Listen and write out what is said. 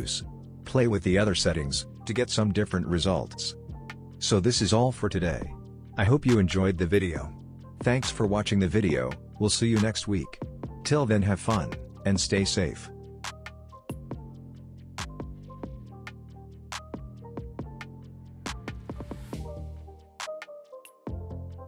Play with the other settings to get some different results. So this is all for today. I hope you enjoyed the video. Thanks for watching the video. We'll see you next week. Till then, have fun and stay safe.